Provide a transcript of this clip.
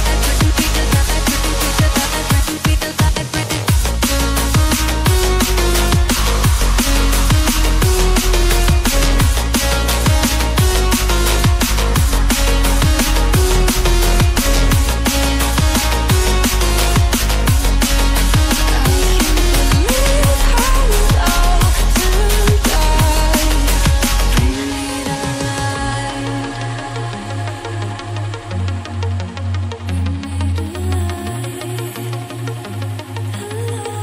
(no speech)